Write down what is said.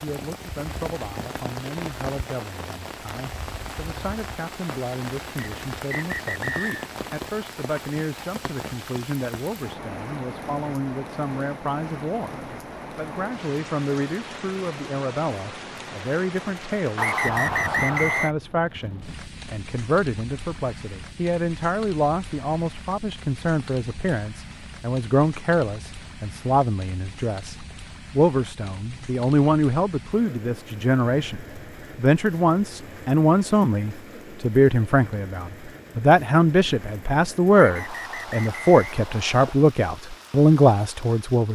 He had looked his untroubled eye upon many a hell of devils in his time, but the sight of Captain Blood in this condition filled him with sudden grief. At first the buccaneers jumped to the conclusion that Wolverstone was following with some rare prize of war, but gradually from the reduced crew of the Arabella, a very different tale leaked out to stem their satisfaction and converted into perplexity. He had entirely lost the almost foppish concern for his appearance, and was grown careless and slovenly in his dress. Wolverstone, the only one who held the clue to this degeneration, ventured once, and once only, to beard him frankly about it. But that hound Bishop had passed the word, and the fort kept a sharp lookout, full and glass towards Wolverstone.